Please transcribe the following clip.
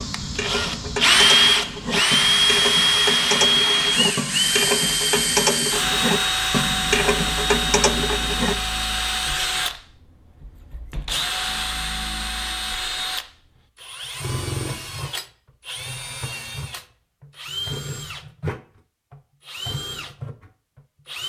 (no speech)